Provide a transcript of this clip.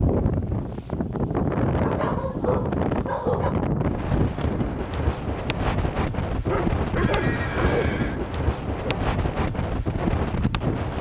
(no speech)